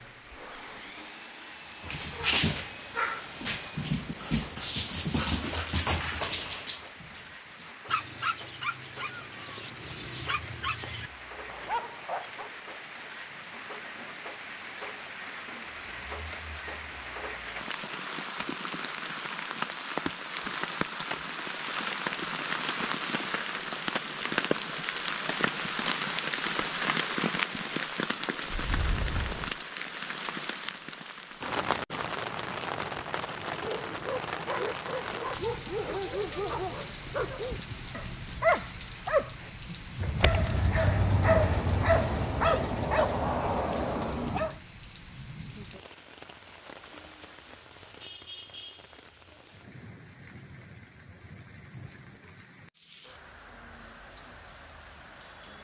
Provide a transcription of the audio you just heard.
(no speech)